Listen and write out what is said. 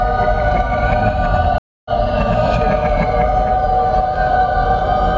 (no speech)